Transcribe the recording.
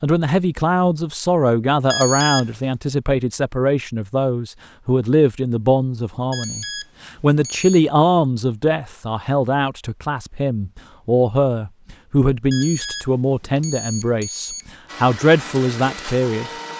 And when the heavy clouds of sorrow gather around at the anticipated separation of those who had lived in the bonds of harmony, when the chilly arms of death are held out to clasp him or her who had been used to a more tender embrace, how dreadful is that period!